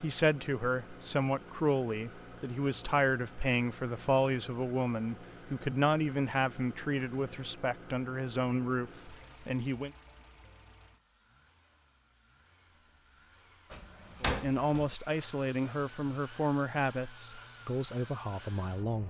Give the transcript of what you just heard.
He said to her, somewhat cruelly, that he was tired of paying for the follies of a woman who could not even have him treated with respect under his own roof, and he went in almost isolating her from her former habits. Goes over half a mile long.